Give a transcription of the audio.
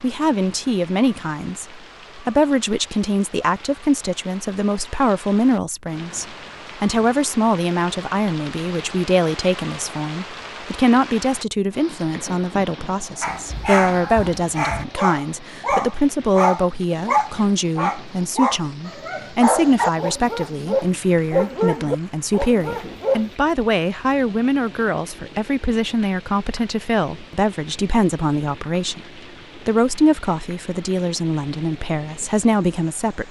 We have in tea of many kinds, a beverage which contains the active constituents of the most powerful mineral springs, and however small the amount of iron may be which we daily take in this form, it cannot be destitute of influence on the vital processes. There are about a dozen different kinds, but the principal are Bohea, Congzhu, and Suchong, and signify respectively inferior, middling, and superior. And by the way, hire women or girls for every position they are competent to fill. Beverage depends upon the operation. The roasting of coffee for the dealers in London and Paris has now become a separate